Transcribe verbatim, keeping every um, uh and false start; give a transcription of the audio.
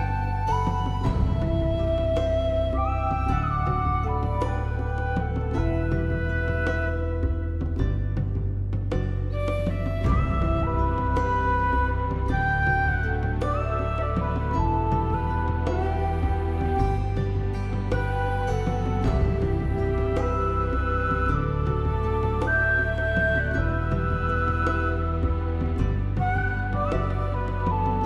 (no speech)